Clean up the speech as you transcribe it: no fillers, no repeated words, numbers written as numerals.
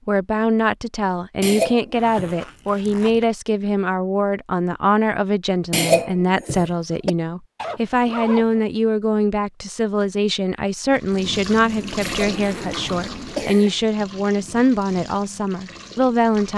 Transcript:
We're bound not to tell, and you can't get out of it, for he made us give him our word on the honor of a gentleman, and that settles it, you know. If I had known that you were going back to civilization, I certainly should not have kept your hair cut short, and you should have worn a sunbonnet all summer. Little Valentine